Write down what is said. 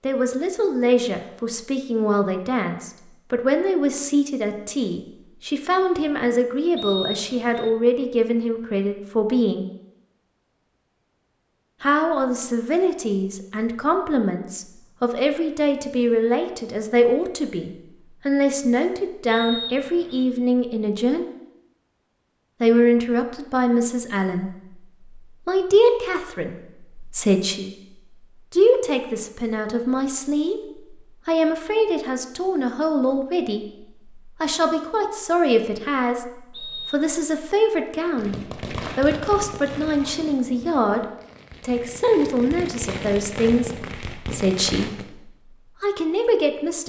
There was little leisure for speaking while they danced, but when they were seated at tea, she found him as agreeable as she had already given him credit for being. How are the civilities and compliments of every day to be related as they ought to be, unless noted down every evening in a journal? They were interrupted by Mrs. Allen. "My dear Catherine," said she, "do you take this pin out of my sleeve? I am afraid it has torn a hole already. I shall be quite sorry if it has, for this is a favourite gown. Though it cost but 9 shillings a yard, I take so little notice of those things," said she. "I can never get Mr.